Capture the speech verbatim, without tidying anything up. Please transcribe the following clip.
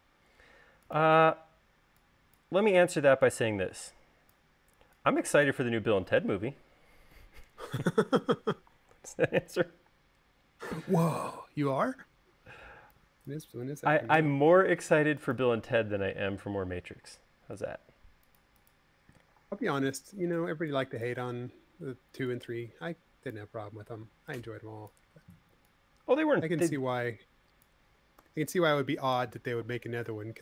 Uh, let me answer that by saying this. I'm excited for the new Bill and Ted movie. That's the answer. Whoa, you are? When is, when is that I, I'm more excited for Bill and Ted than I am for more Matrix. How's that? I'll be honest. You know, everybody liked to hate on the two and three. I didn't have a problem with them. I enjoyed them all. Oh, they weren't. I can they... see why. I can see why it would be odd that they would make another one.